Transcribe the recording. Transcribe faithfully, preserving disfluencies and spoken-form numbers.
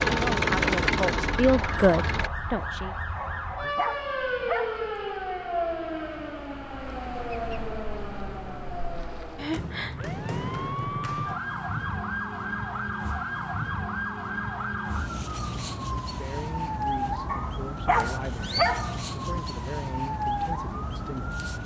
Folks feel good, don't she? Varying degrees of force or arrival according to the varying intensity of the stimulus.